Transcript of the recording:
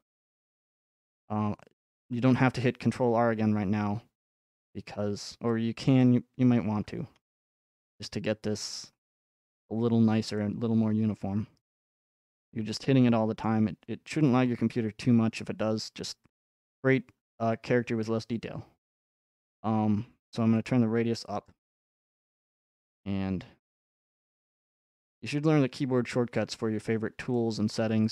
You don't have to hit Control R again right now, because, or you can, you might want to, just to get this a little nicer and a little more uniform. You're just hitting it all the time. It shouldn't lag your computer too much. If it does, just create a character with less detail. So I'm going to turn the radius up. And you should learn the keyboard shortcuts for your favorite tools and settings.